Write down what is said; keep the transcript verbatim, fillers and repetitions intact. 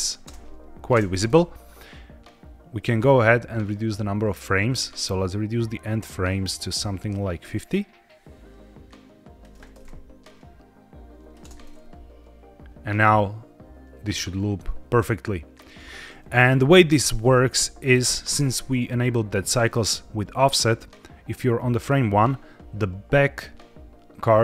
it's quite visible. We can go ahead and reduce the number of frames. So let's reduce the end frames to something like fifty. And now this should loop perfectly. And the way this works is, since we enabled dead cycles with offset, if you're on the frame one, the back